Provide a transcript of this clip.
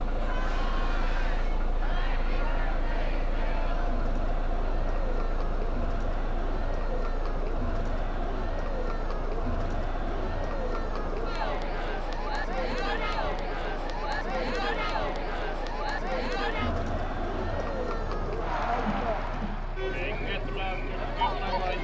Ei,